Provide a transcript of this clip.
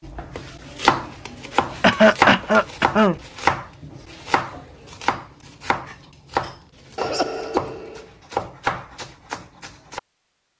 (no speech)